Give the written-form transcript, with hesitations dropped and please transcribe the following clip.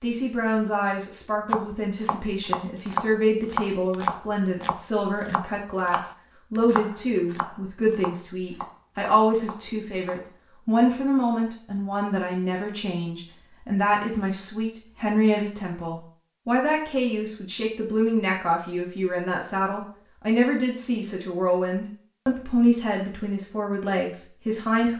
Stacy Brown's eyes sparkled with anticipation as he surveyed the table resplendent with silver and cut glass, loaded, too, with good things to eat. I always have two favorites, one for the moment and one that I never change, and that is my sweet Henrietta Temple. Why, that cayuse would shake the blooming neck off you if you were in that saddle. I never did see such a whirlwind. The pony's head between his forward legs, his hind